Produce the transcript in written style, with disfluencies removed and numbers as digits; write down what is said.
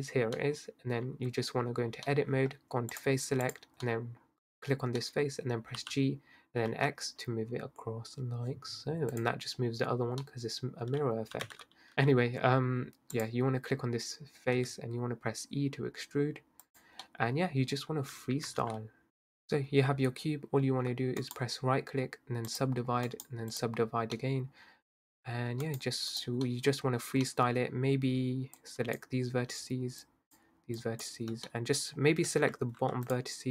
Here it is, and then you just want to go into edit mode, go into face select, and then click on this face, and then press G and then X to move it across like so, and that just moves the other one because it's a mirror effect. Anyway, yeah, you want to click on this face and you want to press E to extrude, and yeah, you just want to freestyle. So you have your cube. All you want to do is press right click and then subdivide again. And yeah, you just want to freestyle it. Maybe select these vertices, and just maybe select the bottom vertices.